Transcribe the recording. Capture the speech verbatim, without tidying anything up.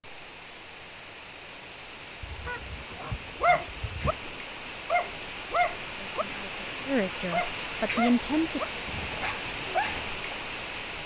Character, but the intense experience